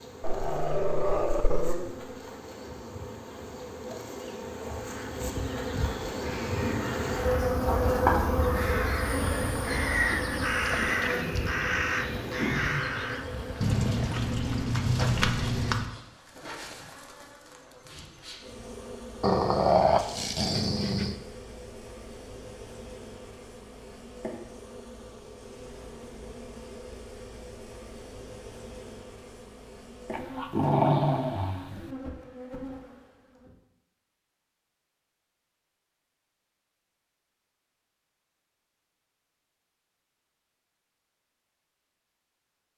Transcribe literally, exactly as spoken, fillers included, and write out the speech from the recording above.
(no speech)